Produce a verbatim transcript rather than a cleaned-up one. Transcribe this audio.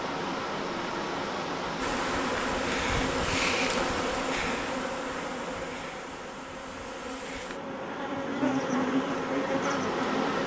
(no speech)